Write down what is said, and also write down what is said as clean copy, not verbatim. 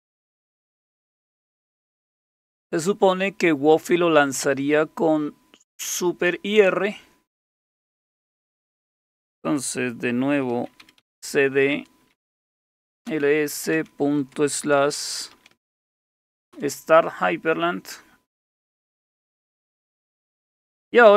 Se supone que Wofi lo lanzaría con Super IR. Entonces, de nuevo, cd ls.start hyperland. Y ahora